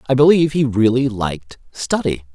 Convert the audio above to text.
I believe he really liked study.